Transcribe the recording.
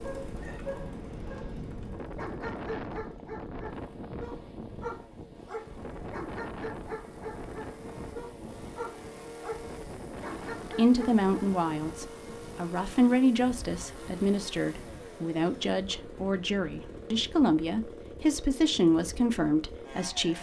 Into the mountain wilds, a rough and ready justice administered without judge or jury. British Columbia, his position was confirmed as Chief